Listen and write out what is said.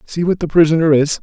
See what the prisoner is.